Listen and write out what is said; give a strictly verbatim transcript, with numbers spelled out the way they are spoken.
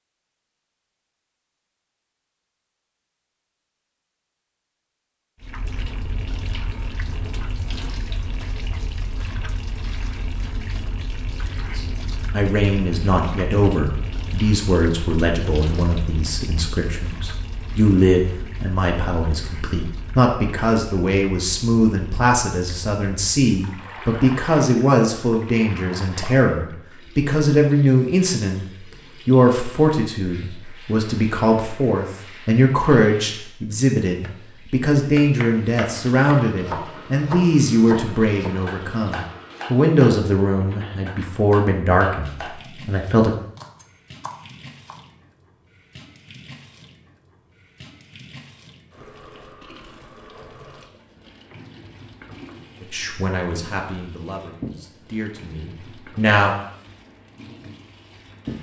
My reign is not yet over. These words were legible in one of these inscriptions. You live, and my power is complete. Not because the way was smooth and placid as a southern sea, but because it was full of dangers and terror, because at every new incident your fortitude was to be called forth, and your courage exhibited, because danger and death surrounded it, and these you were to brave and overcome. The windows of the room had before been darkened, and I felt a which, when I was happy and beloved, was dear to me. Now